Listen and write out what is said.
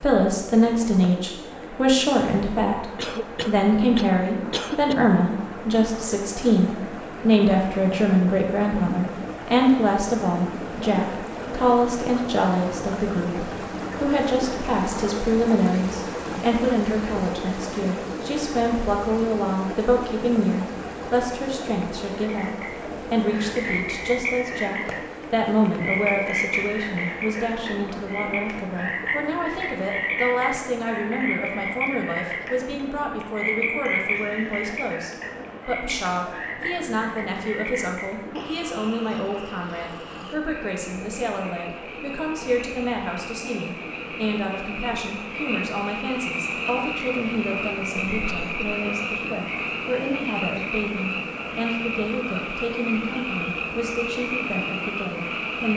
Phyllis, the next in age, was short and fat. Then came Harry, then Irma, just 16, named after a German great-grandmother, and last of all, Jack, tallest and jolliest of the group, who had just passed his preliminaries and would enter college next year. She swam pluckily along the boat-keeping weir, lest her strength should give out, and reached the beach just as Jack, that moment aware of the situation, was dashing into the water after her. Well, now I think of it, the last thing I remember of my former life was being brought before the recorder for wearing boys' clothes. But pshaw, he is not the nephew of his uncle, he is only my old comrade, Herbert Grayson, the sailor lad, who comes here to the madhouse to see me, and out of compassion humours all my fancies. All the children who lived on the sandy bluff known as the Cliff were in the habit of bathing, and the gay look taken in company was the chief effect of the day.